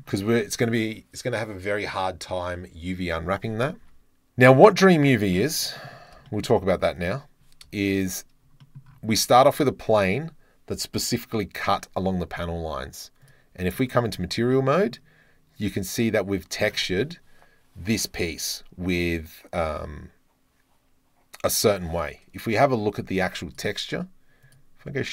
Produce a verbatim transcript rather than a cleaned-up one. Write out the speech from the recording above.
because we're, it's going to be, it's going to have a very hard time U V unwrapping that. Now, what Dream U V is, we'll talk about that now, is we start off with a plane that's specifically cut along the panel lines. And if we come into material mode, you can see that we've textured this piece with um, a certain way. If we have a look at the actual texture, if I go